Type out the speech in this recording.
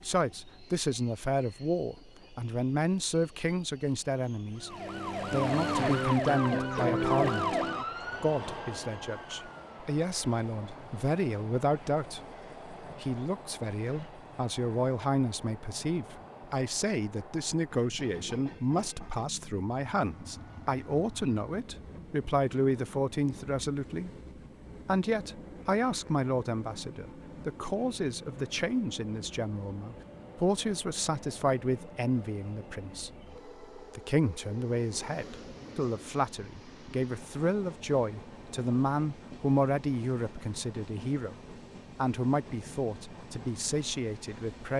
Besides, this is an affair of war, and when men serve kings against their enemies, they are not to be condemned by a parliament. God is their judge. Yes, my lord, very ill, without doubt. He looks very ill, as your Royal Highness may perceive. I say that this negotiation must pass through my hands. I ought to know it, replied Louis XIV resolutely. And yet, I ask, my Lord Ambassador, the causes of the change in this general mode. Porteous was satisfied with envying the prince. The king turned away his head. A little of flattery gave a thrill of joy to the man whom already Europe considered a hero, and who might be thought to be satiated with praise.